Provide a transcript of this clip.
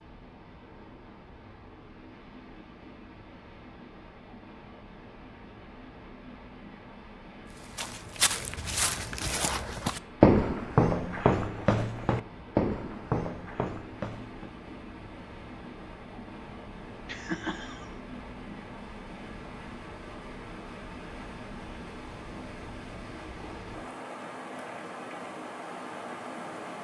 (no speech)